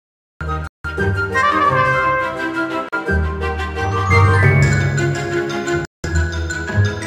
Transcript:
(no speech)